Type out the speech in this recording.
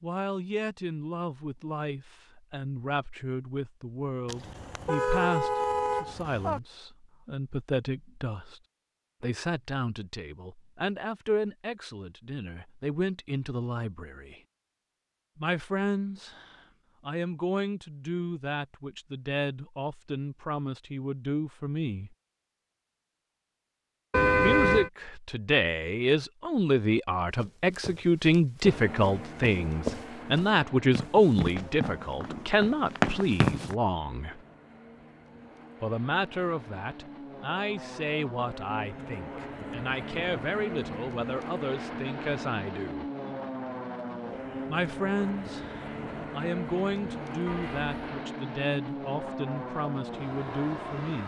While yet in love with life and raptured with the world, he passed to silence and pathetic dust. They sat down to table, and after an excellent dinner, they went into the library. "My friends, I am going to do that which the dead often promised he would do for me. Music today is only the art of executing difficult things, and that which is only difficult cannot please long. For the matter of that, I say what I think, and I care very little whether others think as I do. My friends, I am going to do that which the dead often promised he would do for me.